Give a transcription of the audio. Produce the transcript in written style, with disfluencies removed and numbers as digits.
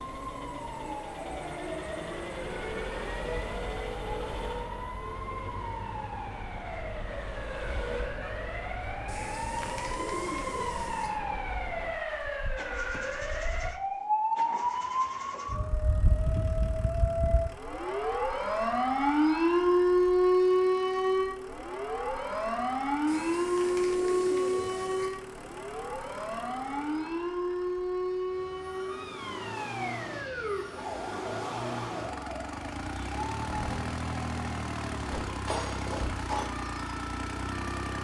(no speech)